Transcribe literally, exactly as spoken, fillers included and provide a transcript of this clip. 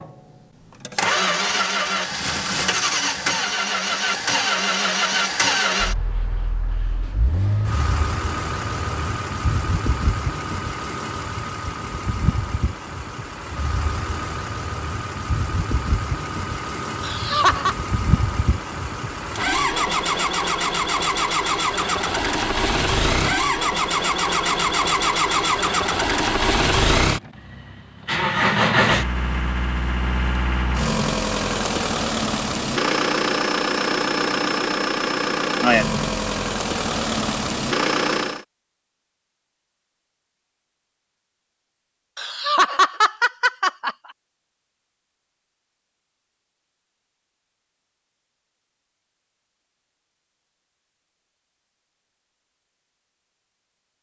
Oh yeah.